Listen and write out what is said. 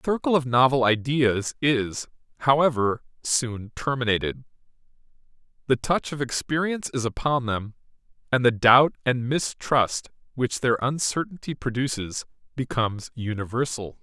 Circle of Novel Ideas is, however, soon terminated. The touch of experience is upon them, and the doubt and mistrust which their uncertainty produces becomes universal.